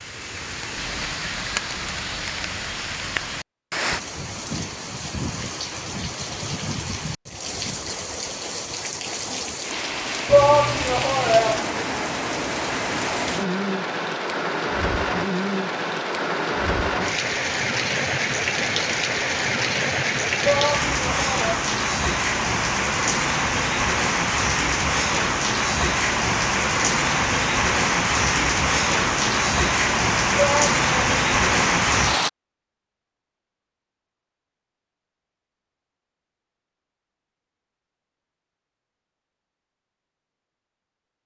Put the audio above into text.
(no speech)